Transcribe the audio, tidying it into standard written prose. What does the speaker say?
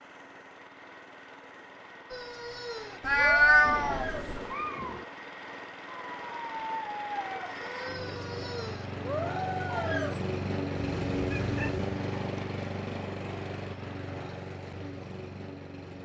(no speech)